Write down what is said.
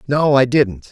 No, I didn't.